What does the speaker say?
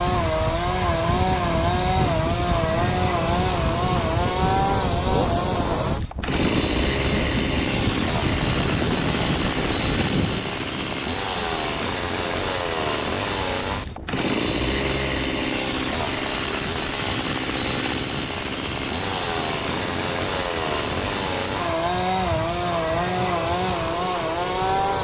(no speech)